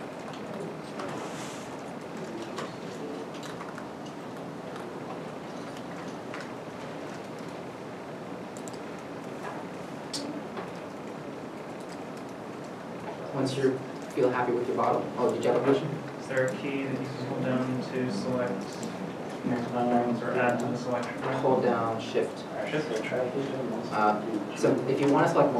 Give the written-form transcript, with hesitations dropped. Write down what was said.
Once you feel happy with your bottle, did you have a question? Is there a key that you can hold down to select multiple ones or add to the selection? Hold down Shift. So if you want to select